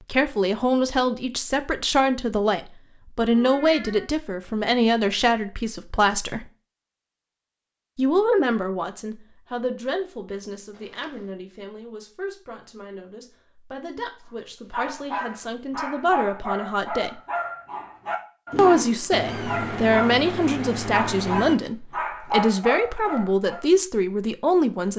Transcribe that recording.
Carefully Holmes held each separate shard to the light, but in no way did it differ from any other shattered piece of plaster. You will remember, Watson, how the dreadful business of the Abernethy family was first brought to my notice by the depth which the parsley had sunk into the butter upon a hot day. So, as you say, there are many hundreds of statues in London. It is very probable that these three were the only ones